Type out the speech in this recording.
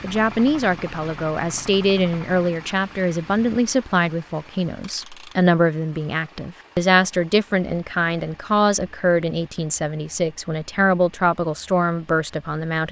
The Japanese archipelago, as stated in an earlier chapter, is abundantly supplied with volcanoes, a number of them being active. A disaster different in kind and cause occurred in 1876 when a terrible tropical storm burst upon the mountain.